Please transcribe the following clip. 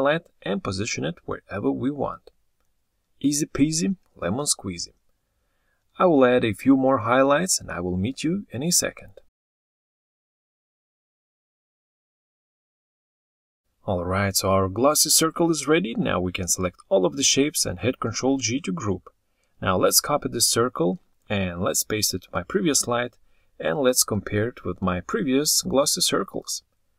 light and position it wherever we want. Easy peasy, lemon squeezy. I will add a few more highlights and I will meet you in a second. Alright, so our glossy circle is ready. Now we can select all of the shapes and hit Ctrl G to group. Now let's copy this circle and let's paste it to my previous slide and let's compare it with my previous glossy circles.